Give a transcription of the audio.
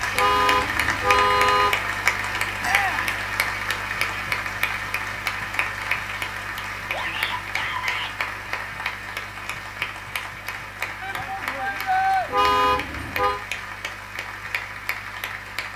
(no speech)